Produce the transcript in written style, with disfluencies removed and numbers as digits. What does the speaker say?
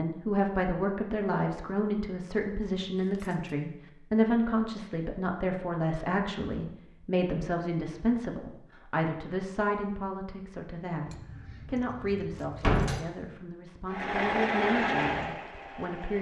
who have by the work of their lives grown into a certain position in the country, and have unconsciously, but not therefore less actually, made themselves indispensable, either to this side in politics or to that, cannot free themselves altogether from the responsibility of managing them when a period